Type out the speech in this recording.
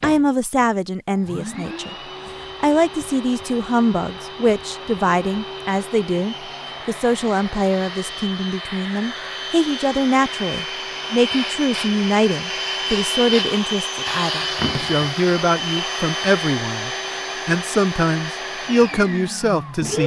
I am of a savage and envious nature. I like to see these two humbugs, which, dividing, as they do, the social empire of this kingdom between them, hate each other naturally, making truce and uniting for the sordid interests of either. We shall hear about you from everyone, and sometimes you'll come yourself to see